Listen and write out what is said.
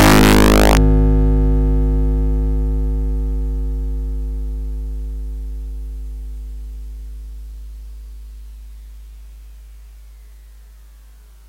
(no speech)